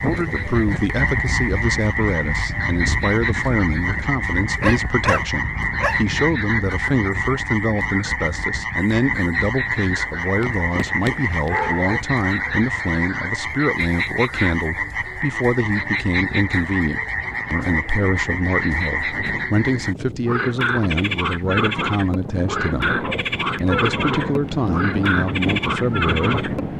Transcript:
In order to prove the efficacy of this apparatus and inspire the firemen with confidence in its protection, he showed them that a finger first enveloped in asbestos and then in a double case of wire gauze might be held a long time in the flame of a spirit lamp or candle before the heat became inconvenient. In the parish of Martin Hill, renting some 50 acres of land with a right of common attached to them. And at this particular time, being now the month of February,